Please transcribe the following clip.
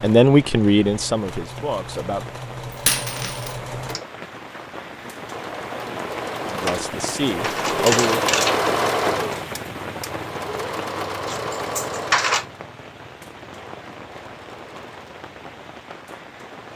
And then we can read in some of his books about the sea